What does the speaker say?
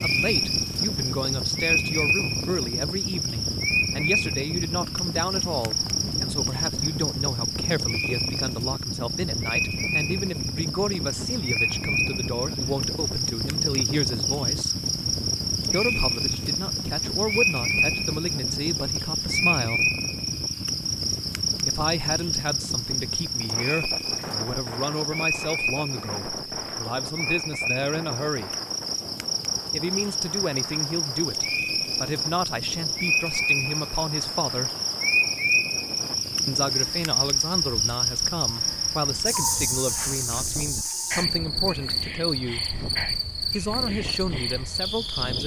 Of late, you've been going upstairs to your room early every evening, and yesterday you did not come down at all, and so perhaps you don't know how carefully he has begun to lock himself in at night, and even if Grigory Vasilyevich comes to the door, he won't open to him till he hears his voice. Fyodor Pavlovich did not catch or would not catch the malignancy, but he caught the smile. If I hadn't had something to keep me here, I would have run over myself long ago, for I've some business there in a hurry. If he means to do anything, he'll do it, but if not, I shan't be thrusting him upon his father. Agrafena Alexandrovna has come, while the second signal of 3 knocks means something important to tell you. His Honor has shown me them several times